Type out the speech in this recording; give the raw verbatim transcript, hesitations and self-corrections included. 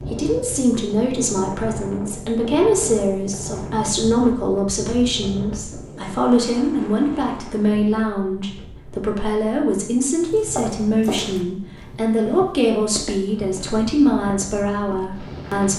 He didn't seem to notice my presence and began a series of astronomical observations. I followed him and went back to the main lounge. The propeller was instantly set in motion, and the log gave off speed as twenty miles per hour.